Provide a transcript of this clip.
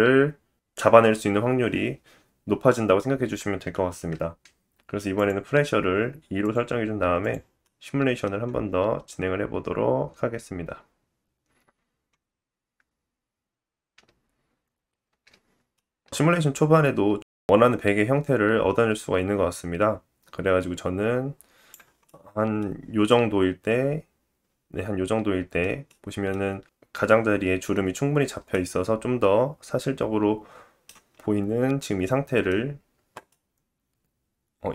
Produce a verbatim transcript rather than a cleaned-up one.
를 잡아낼 수 있는 확률이 높아진다고 생각해 주시면 될 것 같습니다. 그래서 이번에는 프레셔를 이로 설정해 준 다음에 시뮬레이션을 한 번 더 진행을 해 보도록 하겠습니다. 시뮬레이션 초반에도 원하는 백의 형태를 얻어낼 수가 있는 것 같습니다. 그래가지고 저는 한 요 정도일 때, 네, 한 요 정도일 때 보시면은 가장자리에 주름이 충분히 잡혀 있어서 좀 더 사실적으로 보이는 지금 이 상태를 어,